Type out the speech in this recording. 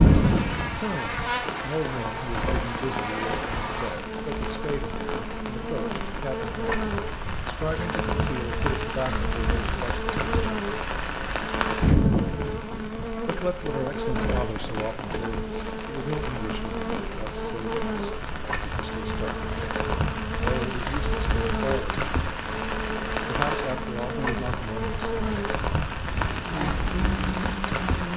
Colonel, an old man who was digging busily away among the beds, took his spade in hand, and approached Captain Delano, striving to conceal a bit of tobacco over his flushed temples. "Recollect what our excellent father so often told us. It was no Englishman who thus saved us." The speaker still started. "Oh, it is useless to inquire. Perhaps, after all, he would not know us."